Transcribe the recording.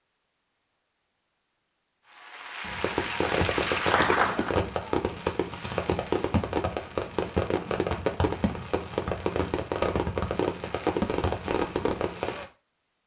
(no speech)